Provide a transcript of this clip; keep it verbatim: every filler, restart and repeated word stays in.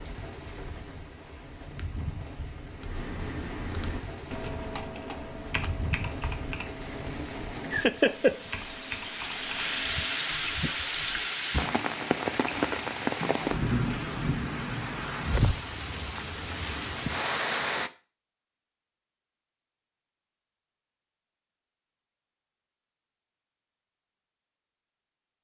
(no speech)